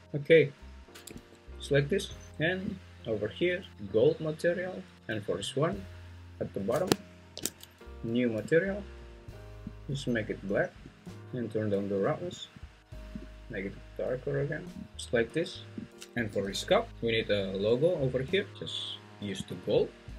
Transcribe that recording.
Okay, select this, and over here, gold material, and for this one, at the bottom, new material, just make it black, and turn down the roughness, make it darker again, just like this. And for this cup, we need a logo over here, just use the gold,